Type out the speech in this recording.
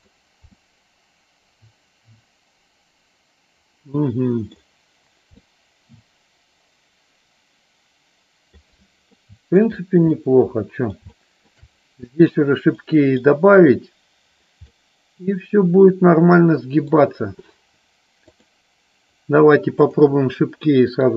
Mm-hmm. В принципе, неплохо. Чё? Здесь уже шипкей добавить, и все будет нормально сгибаться. Давайте попробуем шипкей сразу.